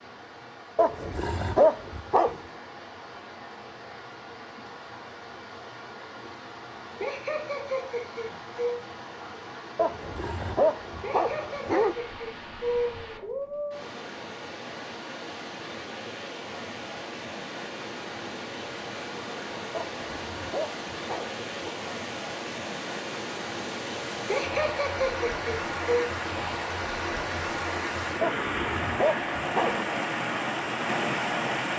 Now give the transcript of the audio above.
(no speech)